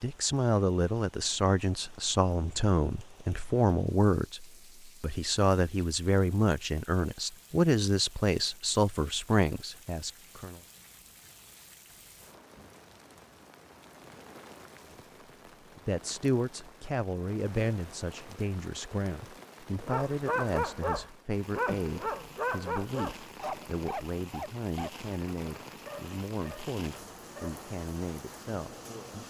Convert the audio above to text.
Dick smiled a little at the sergeant's solemn tone and formal words, but he saw that he was very much in earnest. "What is this place, Sulphur Springs?" asked Colonel. That Stuart's cavalry abandoned such dangerous ground, confided at last to his favorite aide his belief that what lay behind the cannonade was more important than the cannonade itself.